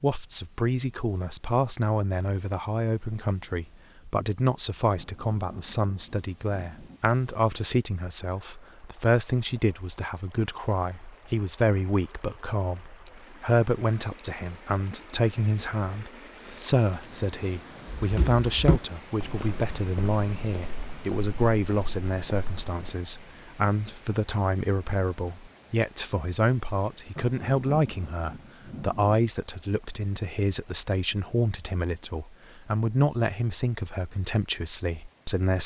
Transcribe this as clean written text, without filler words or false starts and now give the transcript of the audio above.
Wafts of breezy coolness passed now and then over the high open country, but did not suffice to combat the sun's steady glare, and after seating herself, the first thing she did was to have a good cry. He was very weak but calm. Herbert went up to him, and taking his hand, "Sir," said he, "we have found a shelter which will be better than lying here." It was a grave loss in their circumstances, and for the time irreparable. Yet for his own part he couldn't help liking her. The eyes that had looked into his at the station haunted him a little, and would not let him think of her contemptuously. In their